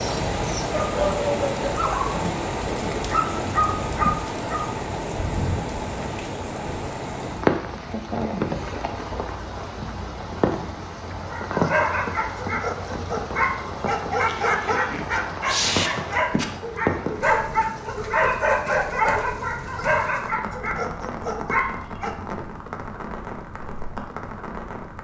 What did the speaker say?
(no speech)